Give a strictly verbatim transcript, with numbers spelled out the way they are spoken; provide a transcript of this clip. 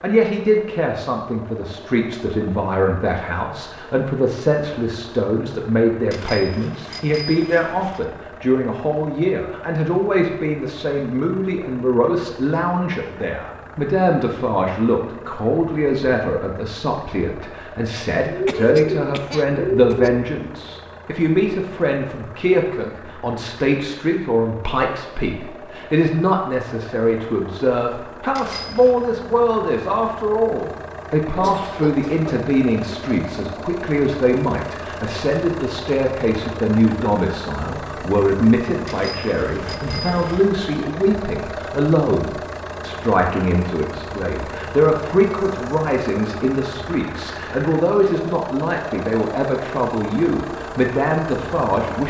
and yet he did care something for the streets that environed that house, and for the senseless stones that made their pavements. He had been there often, during a whole year, and had always been the same moody and morose lounger there. Madame Defarge looked coldly as ever at the suppliant, and said, turning to her friend the Vengeance, "If you meet a friend from Keokuk on State Street or on Pike's Peak, it is not necessary to observe, 'How small this world is, after all!'" They passed through the intervening streets as quickly as they might, ascended the staircase of their new domicile, were admitted by Jerry, and found Lucy weeping, alone. Striking in to explain, there are frequent risings in the streets, and although it is not likely they will ever trouble you, Madame Defarge wishes